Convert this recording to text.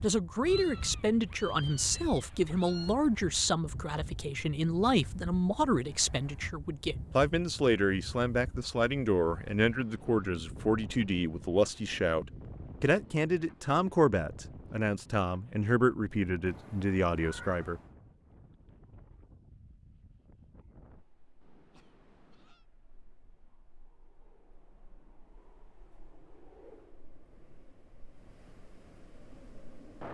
Does a greater expenditure on himself give him a larger sum of gratification in life than a moderate expenditure would give? 5 minutes later, he slammed back the sliding door and entered the quarters of 42D with a lusty shout. "Cadet Candidate Tom Corbett," announced Tom, and Herbert repeated it into the audio scriber.